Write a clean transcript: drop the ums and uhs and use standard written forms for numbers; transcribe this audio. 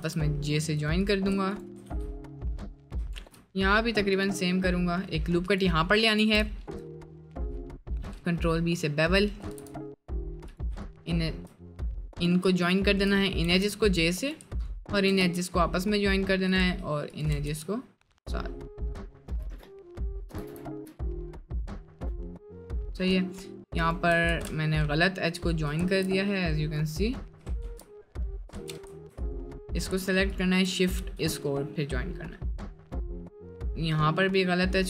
बस मैं जे से ज्वाइन कर दूँगा। यहाँ भी तकरीबन सेम करूँगा। एक लूप कट यहाँ पर ले आनी है, कंट्रोल बी से बेवल, इनको ज्वाइन कर देना है, इन एजेस को जे से, और इन एजेस को आपस में ज्वाइन कर देना है, और इन एजेस को साथ। सही है। यहाँ पर मैंने गलत एज को ज्वाइन कर दिया है एज यू कैन सी। इसको सेलेक्ट करना है, शिफ्ट इसको, और फिर ज्वाइन करना है। यहाँ पर भी गलत एज